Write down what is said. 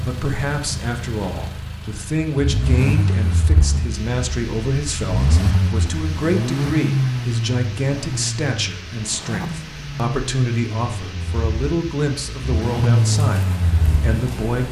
But perhaps, after all, the thing which gained and fixed his mastery over his fellows was to a great degree his gigantic stature and strength. Opportunity offered for a little glimpse of the world outside, and the boy